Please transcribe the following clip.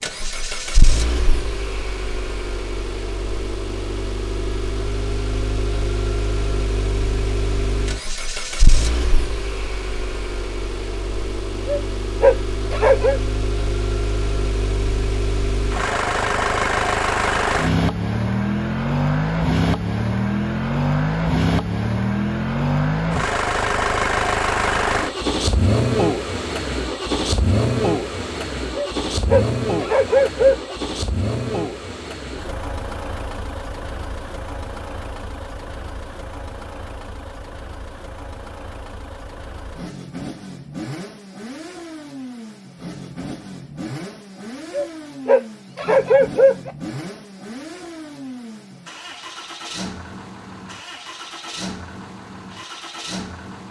(no speech)